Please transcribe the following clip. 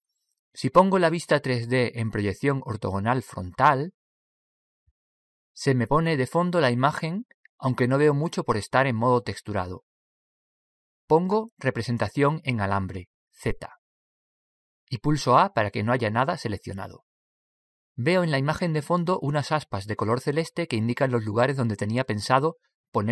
Si pongo la vista 3D en proyección ortogonal frontal, se me pone de fondo la imagen, aunque no veo mucho por estar en modo texturado. Pongo representación en alambre, Z, y pulso A para que no haya nada seleccionado. Veo en la imagen de fondo unas aspas de color celeste que indican los lugares donde tenía pensado